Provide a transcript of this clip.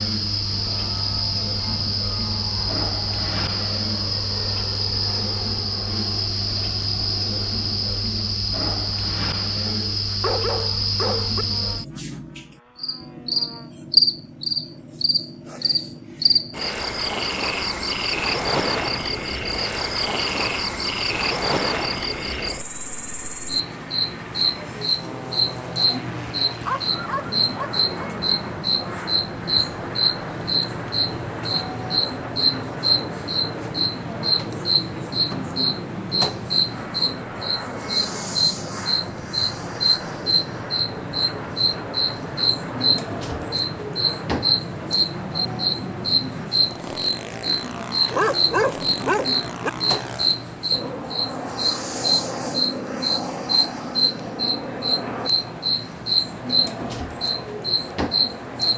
(no speech)